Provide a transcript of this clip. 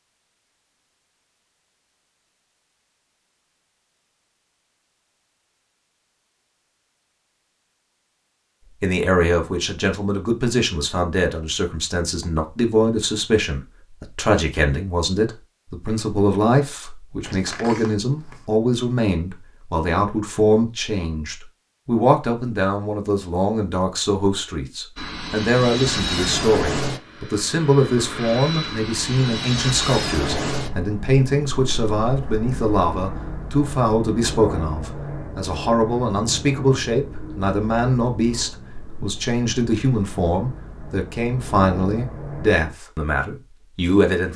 In the area of which a gentleman of good position was found dead under circumstances not devoid of suspicion. A tragic ending, wasn't it? The principle of life, which makes organism, always remained, while the outward form changed. We walked up and down one of those long and dark Soho streets, and there I listened to this story. But the symbol of this form may be seen in ancient sculptures, and in paintings which survived beneath the lava, too foul to be spoken of, as a horrible and unspeakable shape, neither man nor beast, was changed into human form. There came finally death. The matter, you evidently